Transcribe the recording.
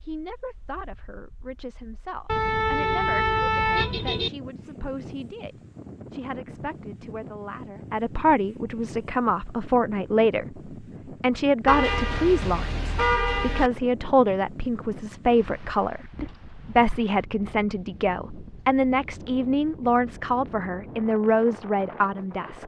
He never thought of her riches himself, and it never occurred to him that she would suppose he did. She had expected to wear the latter at a party which was to come off a fortnight later, and she had got it to please Lawrence, because he had told her that pink was his favorite color. Bessie had consented to go, and the next evening Lawrence called for her in the rose-red autumn dusk.